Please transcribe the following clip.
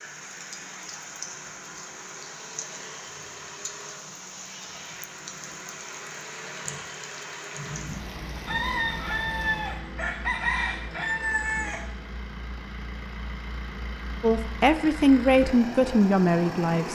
Everything great and good in your married lives.